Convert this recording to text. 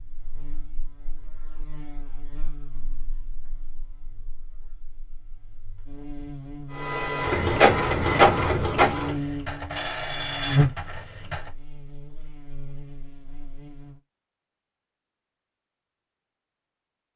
(no speech)